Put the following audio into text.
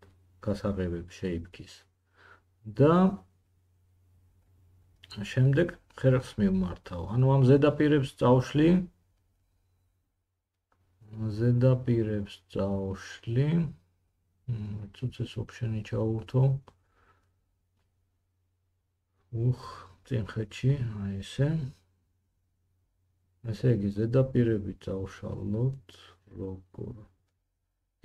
გასაღებებ შეიფქის და შემდეგ ხერხს მივმართავ. ანუ ამ ზედაპირებს წავშლი ცუცეს ოპშენი ჩავურთო წინხეთში, აი ესე. ესე იგი ზედაპირები წავშალოთ როგორ